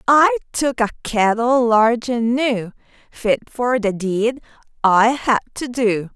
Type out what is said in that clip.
I took a kettle large and new, fit for the deed I had to do.